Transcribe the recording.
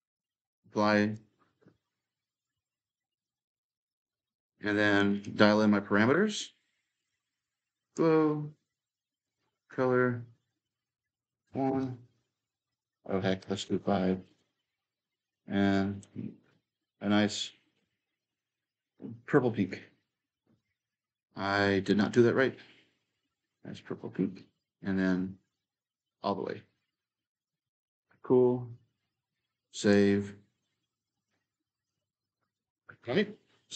apply, and then dial in my parameters. Glow, color, 1. Oh heck, let's do 5. And a nice purple pink. I did not do that right. Nice purple pink. And then all the way. Cool. Save. Right.